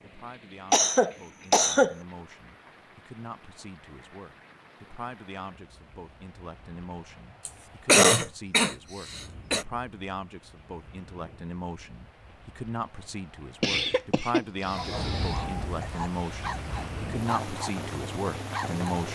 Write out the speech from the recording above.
Deprived of the objects of both intellect and emotion, he could not proceed to his work. Deprived of the objects of both intellect and emotion, he could not proceed to his work. Deprived of the objects of both intellect and emotion, he could not proceed to his work. Deprived of the objects of both intellect and emotion, he could not proceed to his work and emotion.